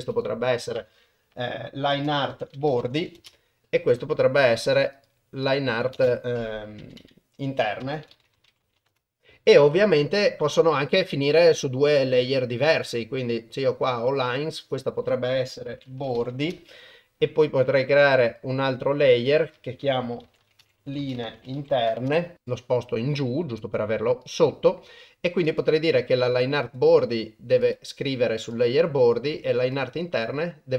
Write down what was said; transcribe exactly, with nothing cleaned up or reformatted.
questo potrebbe essere eh, line art bordi e questo potrebbe essere line art eh, interne. E ovviamente possono anche finire su due layer diversi, quindi se io qua ho lines, questa potrebbe essere bordi e poi potrei creare un altro layer che chiamo linee interne, lo sposto in giù giusto per averlo sotto, e quindi potrei dire che la line art bordi deve scrivere sul layer bordi e la line art interne deve